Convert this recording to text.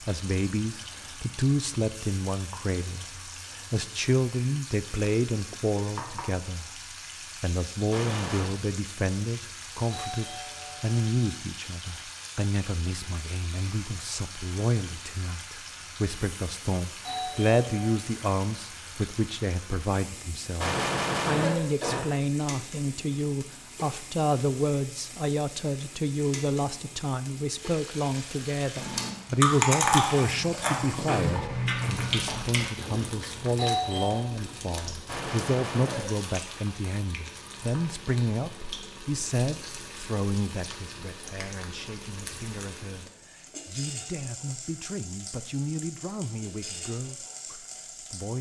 As babies, the two slept in one cradle. As children, they played and quarreled together. And as boy and girl, they defended, comforted, and amused each other. "I never miss my aim, and we will sup royally tonight," whispered Gaston, glad to use the arms with which they had provided themselves. "I need explain nothing to you after the words I uttered to you the last time we spoke long together." But he was off before a shot could be fired, and the disappointed hunters followed long and far, resolved not to go back empty-handed. Then, springing up, he said, throwing back his red hair and shaking his finger at her, "You dared not betray me, but you nearly drowned me, wicked girl." The boy